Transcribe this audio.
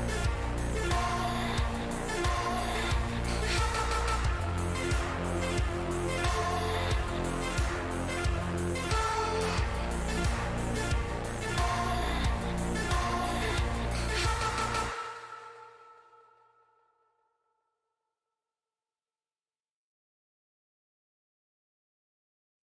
(no speech)